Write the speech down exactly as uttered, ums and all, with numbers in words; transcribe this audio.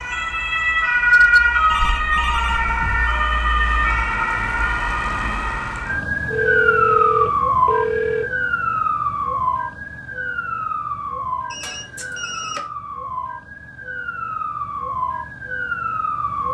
(no speech)